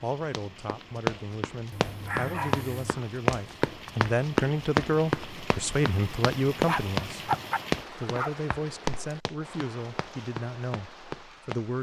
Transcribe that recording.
"All right, old top," muttered the Englishman. "I will give you the lesson of your life." And then, turning to the girl, persuade him to let you accompany us. For whether they voiced consent or refusal, he did not know, for the word